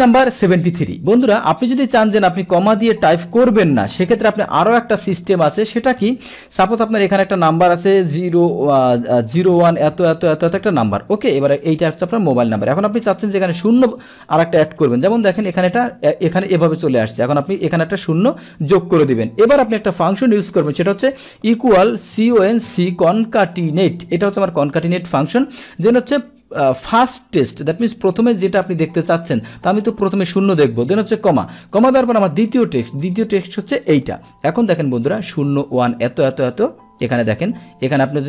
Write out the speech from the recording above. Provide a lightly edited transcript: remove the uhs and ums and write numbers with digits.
number 73 বন্ধুরা আপনি যদি চান যে আপনি কমা দিয়ে টাইপ করবেন না সেক্ষেত্রে আপনি আরও একটা সিস্টেম আছে সেটা কি সাপোজ আপনার এখানে একটা নাম্বার আছে 001 এত এত এত এত একটা নাম্বার ওকে এবারে এইটা হচ্ছে আপনার মোবাইল নাম্বার এখন আপনি চাচ্ছেন যে এখানে শূন্য আর একটা অ্যাড করবেন যেমন দেখেন এখানে এভাবে চলে আসছে এখন আপনি এখানে একটা শূন্য যোগ করে দিবেন এবার আপনি একটা ফাংশন ইউজ করবেন সেটা হচ্ছে ইকুয়াল CONC কনকাটিনেট এটা হচ্ছে আমার কনকাটিনেট ফাংশন যেটা হচ্ছে ফার্স্ট টেস্ট দ্যাট মিনস প্রথমে যেটা আপনি দেখতে চাচ্ছেন তা আমি তো প্রথমে শূন্য দেখব দেন হচ্ছে কমা দেওয়ার পর আমার দ্বিতীয় টেক্সট হচ্ছে এইটা এখন দেখেন বন্ধুরা 01 এত এত এত এখানে দেখেন এখানে আপনি